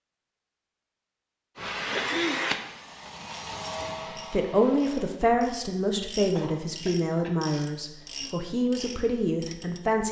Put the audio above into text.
fit only for the fairest and most favoured of his female admirers, for he was a pretty youth, and fancied